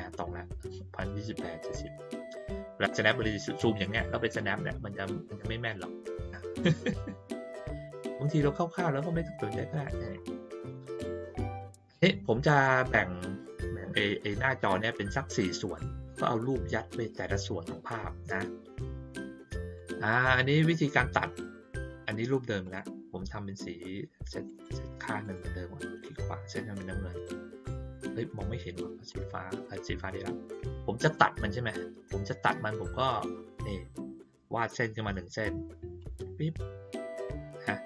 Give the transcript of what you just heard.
ตรงแล้ว1,028/70แล้ว snap บริซูมอย่างเงี้ยเราไป snap เนี่ยมันจะไม่แม่นหรอกบางทีเราคร่าวๆแล้วก็ไม่ต้องตัวใหญ่ก็ได้ผมจะแบ่งไอ้หน้าจอเนี่ยเป็นสัก4 ส่วนก็เอารูปยัดไปแต่ละส่วนของภาพนะอันนี้วิธีการตัดอันนี้รูปเดิมแล้วผมทำเป็นสีเซตค่าหนึ่งเหมือนเดิมคลิกขวาเซตให้เป็นน้ำเงินมองไม่เห็นว่าสีฟ้าดีแล้วผมจะตัดมันใช่ไหมผมจะตัดมันผมก็วาดเส้นขึ้นมา1 เส้นปิ๊บ